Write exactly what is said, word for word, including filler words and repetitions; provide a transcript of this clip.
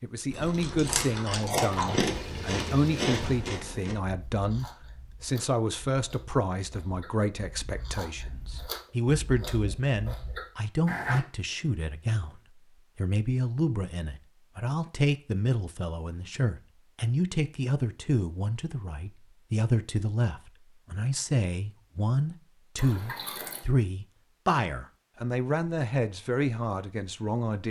It was the only good thing I had done, and the only completed thing I had done since I was first apprised of my great expectations. He whispered to his men, "I don't like to shoot at a gown. There may be a lubra in it, but I'll take the middle fellow in the shirt, and you take the other two, one to the right, the other to the left. When I say one, two, three, fire!" And they ran their heads very hard against wrong ideas.